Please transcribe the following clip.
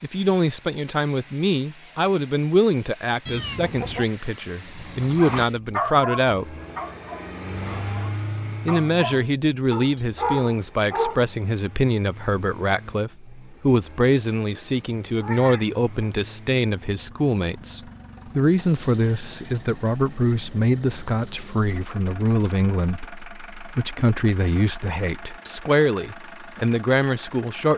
If you'd only spent your time with me, I would have been willing to act as second-string pitcher, and you would not have been crowded out." In a measure he did relieve his feelings by expressing his opinion of Herbert Rackliff, who was brazenly seeking to ignore the open disdain of his schoolmates. The reason for this is that Robert Bruce made the Scotch free from the rule of England, which country they used to hate, squarely, and the grammar school short